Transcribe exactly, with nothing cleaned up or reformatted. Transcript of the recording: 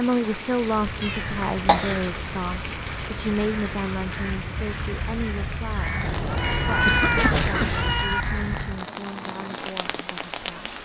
Emily was so lost in surprise and varied thought, that she made Madame Montoni scarcely any reply, but, with great sadness, she returned to inform Valancourt of what had passed.